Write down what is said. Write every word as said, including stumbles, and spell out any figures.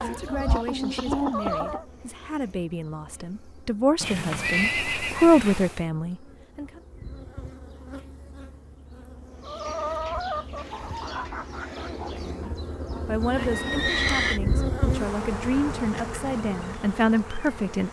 Since graduation, she has been married, has had a baby and lost him, divorced her husband, quarreled with her family, and come... by one of those impish happenings which are like a dream turned upside down and found him perfect in